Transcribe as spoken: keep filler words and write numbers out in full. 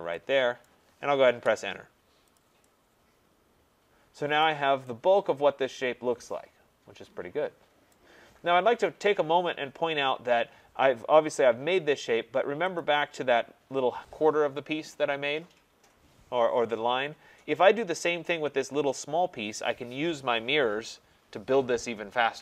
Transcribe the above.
right there, and I'll go ahead and press enter. So now I have the bulk of what this shape looks like, which is pretty good. Now I'd like to take a moment and point out that I've obviously I've made this shape, but remember back to that little quarter of the piece that I made, or, or the line. If I do the same thing with this little small piece, I can use my mirrors to build this even faster.